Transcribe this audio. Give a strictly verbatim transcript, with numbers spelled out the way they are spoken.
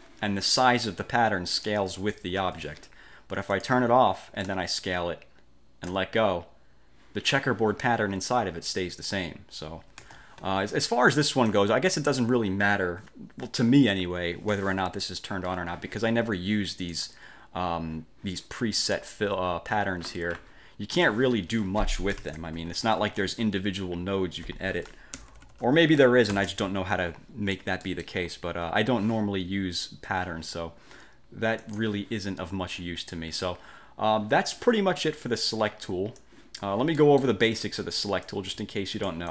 and the size of the pattern scales with the object. But if I turn it off and then I scale it and let go, the checkerboard pattern inside of it stays the same. So uh, as, as far as this one goes, I guess it doesn't really matter, well, to me anyway, whether or not this is turned on or not, because I never use these um, these preset fill, uh, patterns here. You can't really do much with them. I mean, it's not like there's individual nodes you can edit. Or maybe there is, and I just don't know how to make that be the case. But uh, I don't normally use patterns, so that really isn't of much use to me. So um, that's pretty much it for the select tool. Uh, let me go over the basics of the select tool just in case you don't know.